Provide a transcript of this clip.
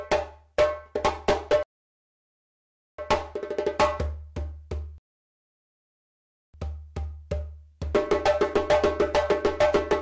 (no speech)